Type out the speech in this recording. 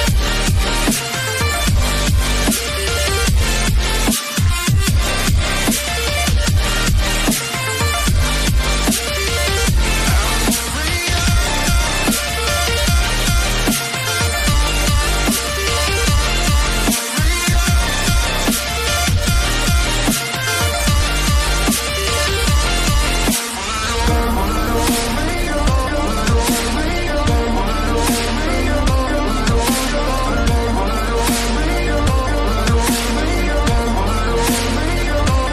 (no speech)